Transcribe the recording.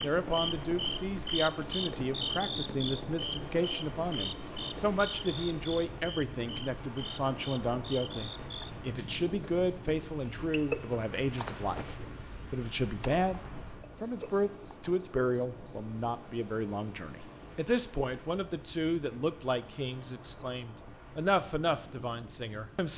Thereupon the Duke seized the opportunity of practicing this mystification upon him. So much did he enjoy everything connected with Sancho and Don Quixote. If it should be good, faithful, and true, it will have ages of life. But if it should be bad, from its birth to its burial will not be a very long journey. At this point, one of the two that looked like kings exclaimed, "Enough, enough, divine singer."